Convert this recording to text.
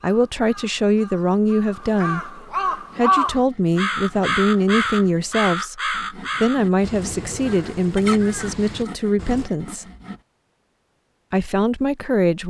I will try to show you the wrong you have done. Had you told me, without doing anything yourselves, then I might have succeeded in bringing Mrs. Mitchell to repentance. I found my courage